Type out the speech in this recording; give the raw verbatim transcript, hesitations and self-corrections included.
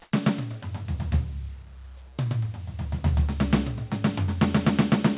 (no speech)